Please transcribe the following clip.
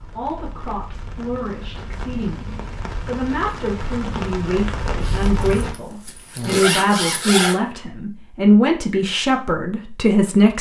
All the crops flourished exceedingly, for the master proved to be wasteful and ungrateful, and Zerubbabel soon left him, and went to be shepherd to his next